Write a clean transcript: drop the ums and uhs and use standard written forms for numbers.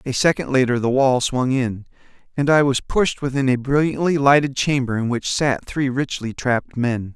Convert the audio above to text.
A second later the wall swung in, and I was pushed within a brilliantly lighted chamber in which sat 3 richly trapped men.